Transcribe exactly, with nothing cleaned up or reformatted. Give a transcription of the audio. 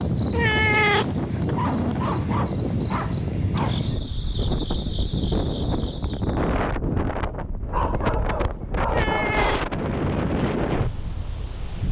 (no speech)